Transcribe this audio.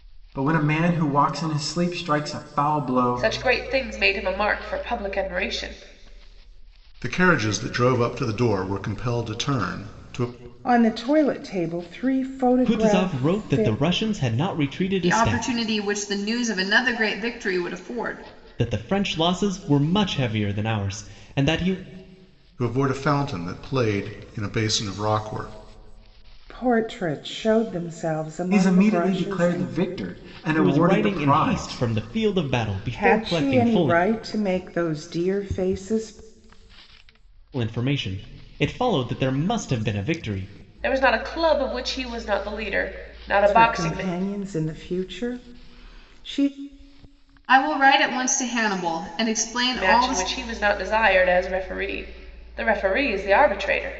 But when a man who walks in his sleep strikes a foul blow... Such great things made him a mark for public admiration. The carriages that drove up to the door were compelled to turn to... On the toilet table, 3 photographs... Kutuzov wrote that the Russians had not retreated a step. The opportunity which the news of another great victory would afford. That the French losses were much heavier than ours, and that he... To avoid a fountain that played in a basin of rockwork. Portraits showed themselves among the immediately declared the victor and awarded the prize. In haste from the field of battle before collecting any right to make those dear faces? Information. It followed that there must have been a victory. There was not a club of which he was not the leader, not a boxing companions in the future. I will write at once to Hannibal and explain all this. Which he was not desired as referee. The referee is the arbitrator.